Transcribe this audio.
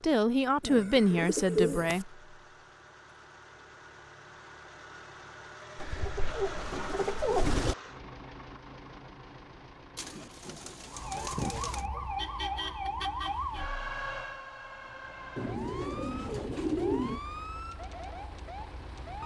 Still, he ought to have been here, said Debray.